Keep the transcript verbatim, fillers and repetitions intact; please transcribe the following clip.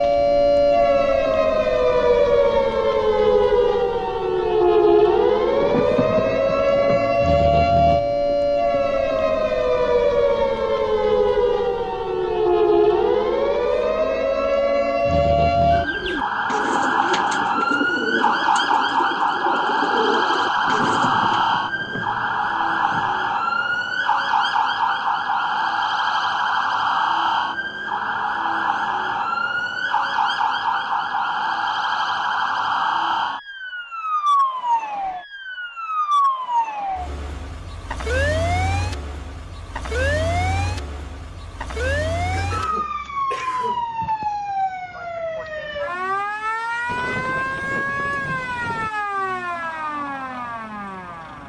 (no speech)